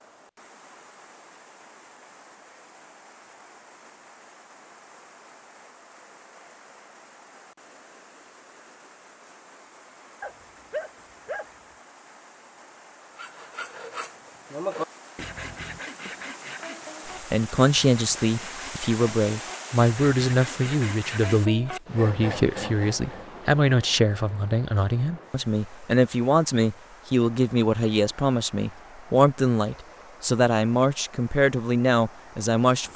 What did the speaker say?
And conscientiously, if you were brave. My word is enough for you, Richard of the Lee, roared he furiously. Am I not Sheriff of Nottingham? And if he wants me, he will give me what he has promised me, warmth and light, so that I march comparatively now as I marched